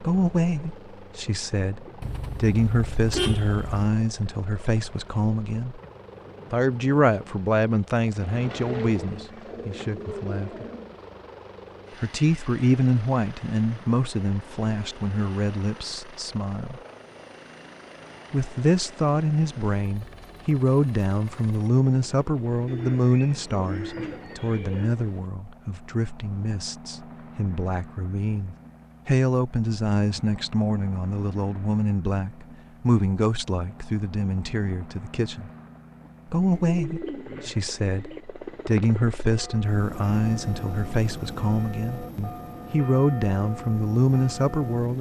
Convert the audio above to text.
"Go away," she said, digging her fist into her eyes until her face was calm again. "Served you right for blabbing things that ain't your business," he shook with laughter. Her teeth were even and white, and most of them flashed when her red lips smiled. With this thought in his brain, he rode down from the luminous upper world of the moon and stars toward the nether world of drifting mists and black ravines. Hale opened his eyes next morning on the little old woman in black, moving ghost-like through the dim interior to the kitchen. "Go away," she said, digging her fist into her eyes until her face was calm again. He rode down from the luminous upper world